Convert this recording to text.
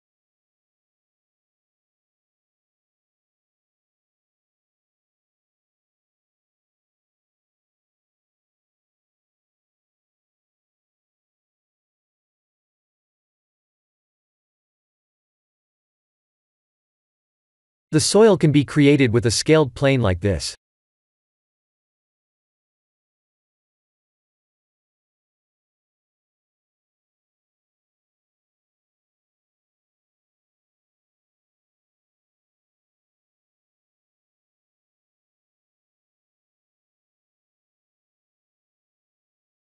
The soil can be created with a scaled plane like this.